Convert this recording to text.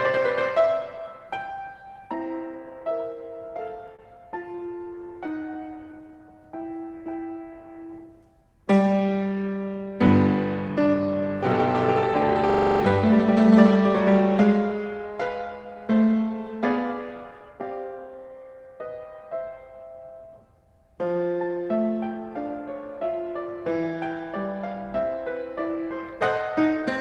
(no speech)